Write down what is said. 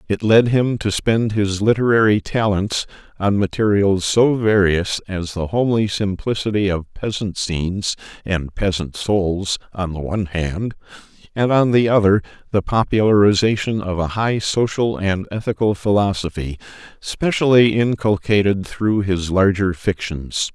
It led him to spend his literary talents on materials so various as the homely simplicity of peasant scenes and peasant souls on the one hand, and on the other, the popularization of a high social and ethical philosophy, specially inculcated through his larger fictions.